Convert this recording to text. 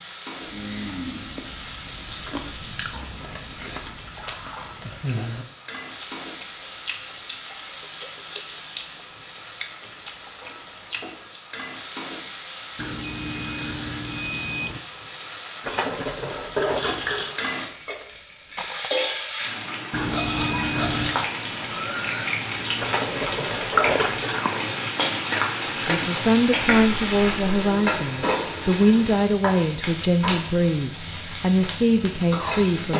As the sun declined towards the horizon, the wind died away into a gentle breeze, and the sea became free from